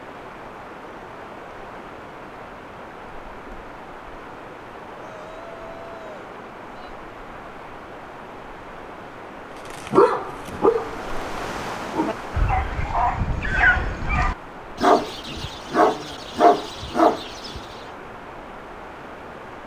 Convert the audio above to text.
(no speech)